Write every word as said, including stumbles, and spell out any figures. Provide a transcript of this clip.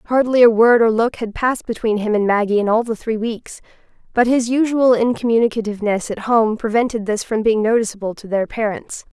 Hardly a word or look had passed between him and Maggie in all the three weeks, but his usual incommunicativeness at home prevented this from being noticeable to their parents.